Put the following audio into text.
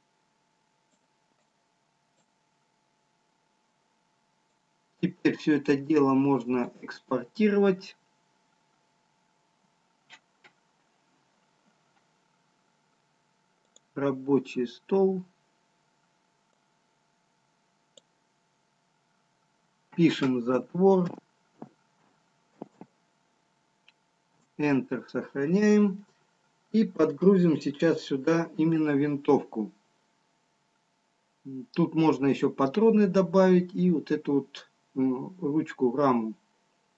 Теперь все это дело можно экспортировать. Рабочий стол. Пишем затвор. Enter, сохраняем. И подгрузим сейчас сюда именно винтовку. Тут можно еще патроны добавить и вот эту вот ручку, раму.